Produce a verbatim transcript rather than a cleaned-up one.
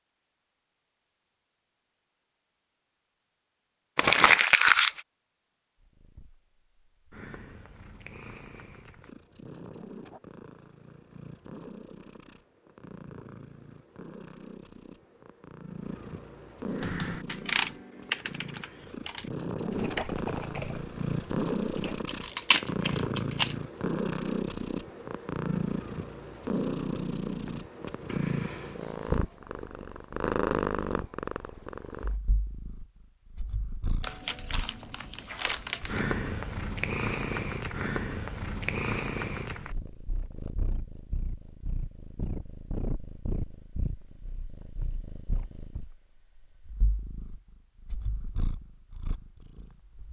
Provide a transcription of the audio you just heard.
(no speech)